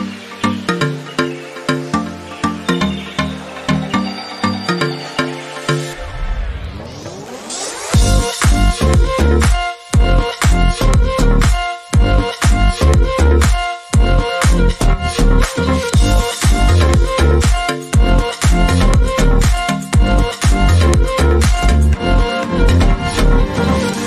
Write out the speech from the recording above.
(no speech)